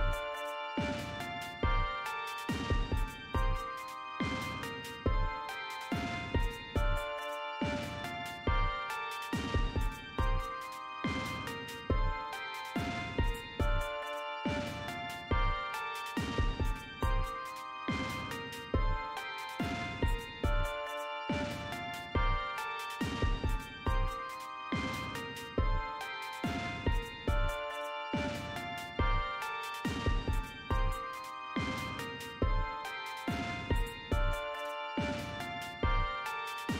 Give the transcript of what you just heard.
(no speech)